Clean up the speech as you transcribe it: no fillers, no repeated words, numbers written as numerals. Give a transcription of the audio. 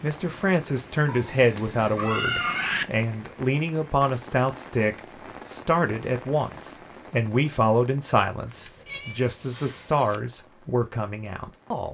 Mr. Francis turned his head without a word, and, leaning upon a stout stick, started at once, and we followed in silence, just as the stars were coming out.